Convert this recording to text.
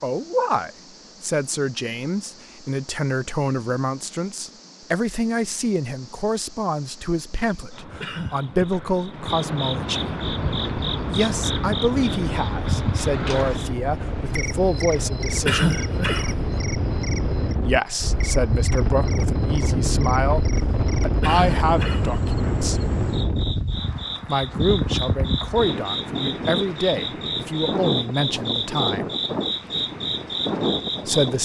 "Oh, why?" said Sir James, in a tender tone of remonstrance. "Everything I see in him corresponds to his pamphlet on biblical cosmology." "Yes, I believe he has," said Dorothea, with a full voice of decision. "Yes," said Mr. Brooke, with an easy smile, "but I have documents. My groom shall bring Corydon for you every day, if you will only mention the time," said the